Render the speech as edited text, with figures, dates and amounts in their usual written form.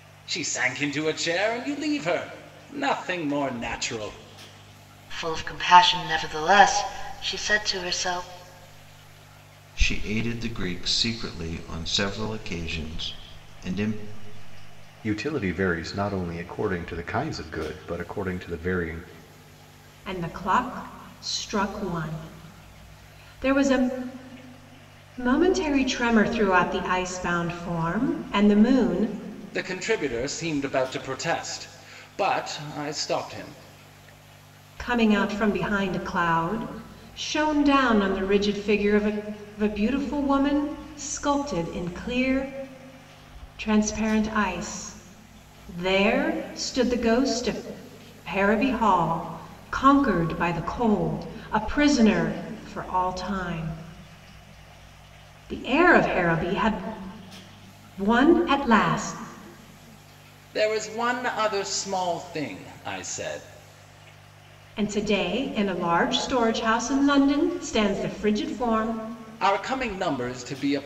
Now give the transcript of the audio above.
She sank into a chair and you leave her. Nothing more natural. Full of compassion, nevertheless, she said to herself, "She aided the Greeks secretly on several occasions, and Utility varies not only according to the kinds of good, but according to the varying." And the clock struck 1. There was a momentary tremor throughout the icebound form, and the moon... The contributor seemed about to protest, but I stopped him. Coming out from behind a cloud, shone down on the rigid figure of a beautiful woman sculpted in clear, transparent ice. There stood the ghost of Paraby Hall, conquered by the cold, a prisoner for all time. The heir of Paraby had won at last. "There is one other small thing," I said. And today, in a large storage house in London, stands the frigid form. Our coming number is to be a